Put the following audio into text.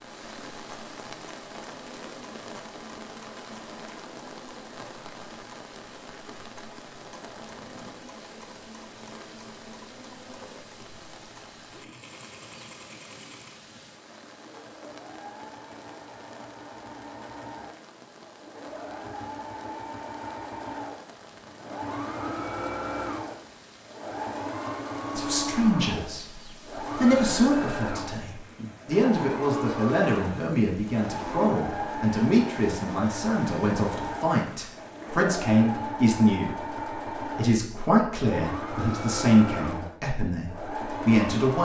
Strangers. They never saw it before today. The end of it was that Helena and Hermia began to quarrel, and Demetrius and Lysander went off to fight. Fred's cane is new. It is quite clear that it's the same cane, Epine. We entered a